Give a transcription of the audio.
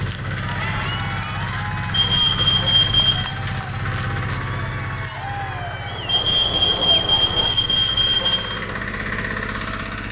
(no speech)